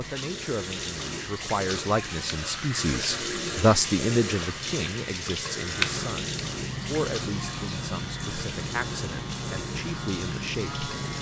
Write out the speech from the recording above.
But the nature of an image requires likeness in species. Thus the image of the king exists in his son, or at least in some specific accident, and chiefly in the shape.